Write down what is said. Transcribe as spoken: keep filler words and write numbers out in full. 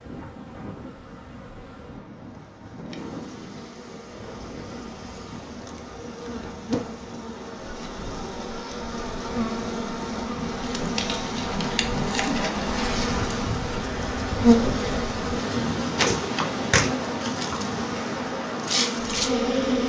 (no speech)